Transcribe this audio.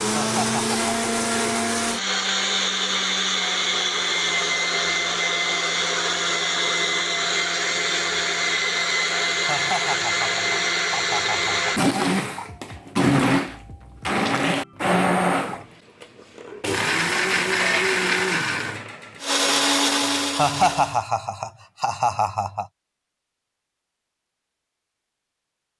(no speech)